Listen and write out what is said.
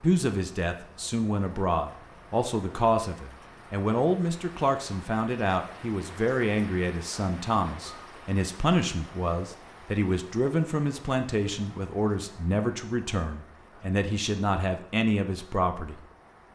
News of his death soon went abroad, also the cause of it, and when old Mr. Clarkson found it out, he was very angry at his son Thomas, and his punishment was that he was driven from his plantation with orders never to return, and that he should not have any of his property.